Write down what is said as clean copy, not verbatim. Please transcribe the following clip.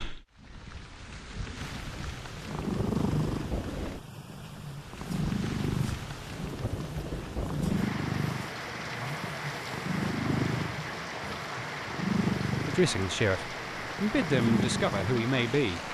Addressing the sheriff, and bid them discover who he may be.